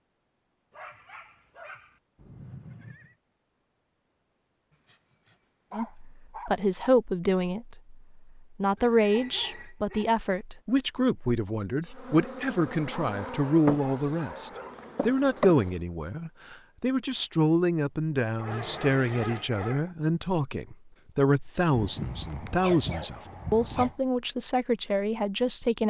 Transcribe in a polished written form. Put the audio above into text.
But his hope of doing it. Not the rage, but the effort. Which group, we'd have wondered, would ever contrive to rule all the rest? They were not going anywhere. They were just strolling up and down, staring at each other and talking. There were thousands and thousands of them. Something which the secretary had just taken